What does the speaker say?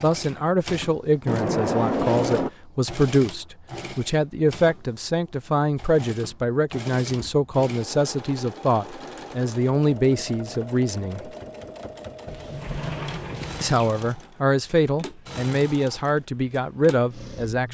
Thus an artificial ignorance, as Locke calls it, was produced, which had the effect of sanctifying prejudice by recognizing so-called necessities of thought as the only bases of reasoning. These, however, are as fatal, and may be as hard to be got rid of, as actual